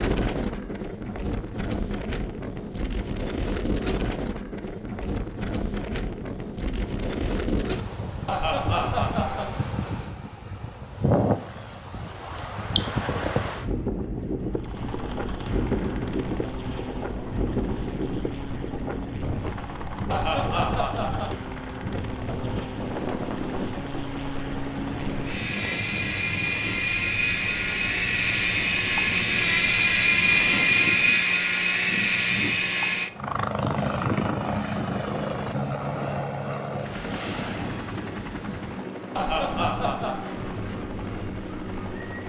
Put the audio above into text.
(no speech)